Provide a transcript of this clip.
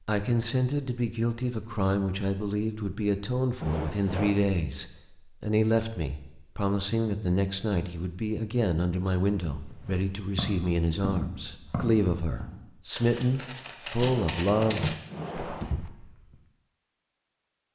I consented to be guilty of a crime which I believed would be atoned for within 3 days, and he left me, promising that the next night he would be again under my window, ready to receive me in his arms. Leave of her, smitten, full of love.